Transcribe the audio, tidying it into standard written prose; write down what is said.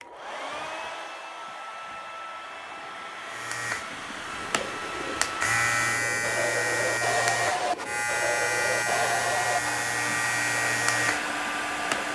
(no speech)